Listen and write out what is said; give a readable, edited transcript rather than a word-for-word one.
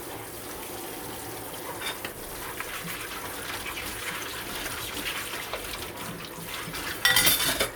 (no speech)